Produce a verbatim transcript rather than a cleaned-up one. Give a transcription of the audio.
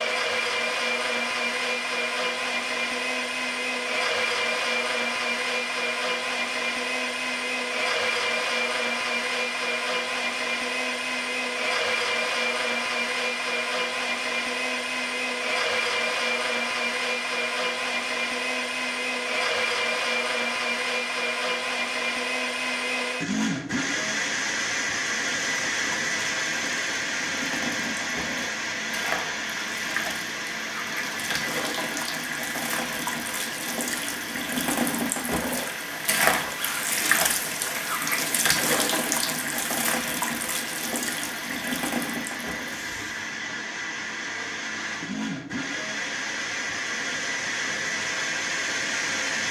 (no speech)